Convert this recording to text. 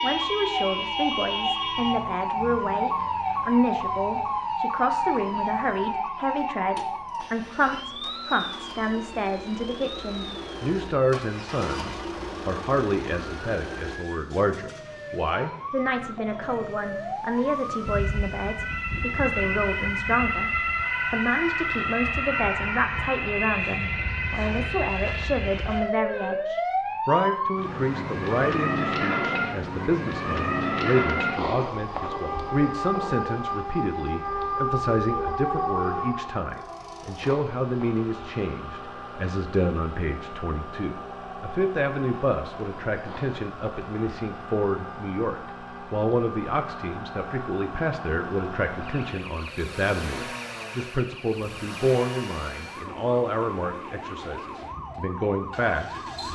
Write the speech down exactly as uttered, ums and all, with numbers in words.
When she was sure the three boys in the bed were awake and miserable, she crossed the room with a hurried, heavy tread and clumped, clumped down the stairs into the kitchen. New stars and suns are hardly as emphatic as the word larger. Why? The night had been a cold one, and the other two boys in the bed, because they were older and stronger, had managed to keep most of the bedding wrapped tightly around them, while little Eric shivered on the very edge. Strive to increase the variety of your speech as the businessman labors to augment his wealth. Read some sentence repeatedly, emphasizing a different word each time, and show how the meaning is changed, as is done on page twenty-two. A Fifth Avenue bus would attract attention up at Munising Ford, New York, while one of the ox teams that frequently passed there would attract attention on Fifth Avenue. This principle must be borne in mind in all our marked exercises. Been going fast,